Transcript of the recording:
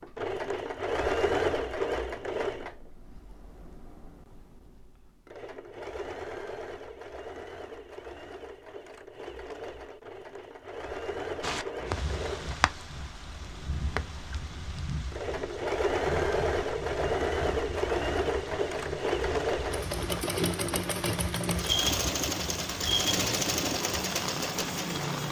(no speech)